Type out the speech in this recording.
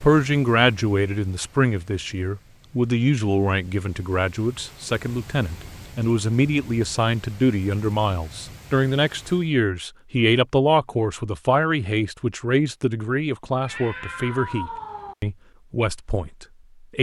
Pershing graduated in the spring of this year with the usual rank given to graduates, second lieutenant, and was immediately assigned to duty under Miles. During the next 2 years, he ate up the law course with a fiery haste which raised the degree of classwork to favor Heat, West Point.